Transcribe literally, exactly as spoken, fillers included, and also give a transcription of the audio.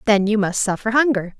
then you must suffer hunger.